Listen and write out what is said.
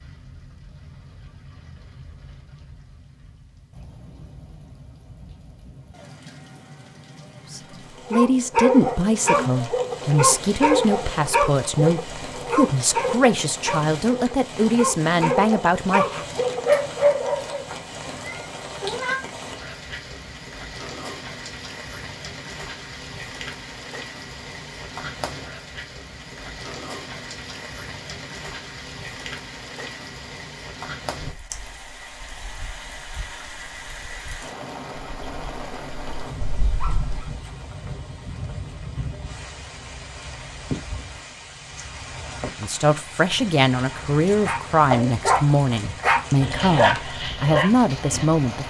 Ladies didn't bicycle. No mosquitoes, no passports, no... Goodness gracious, child, don't let that odious man bang about my... and start fresh again on a career of crime next morning. May come. I have not at this moment the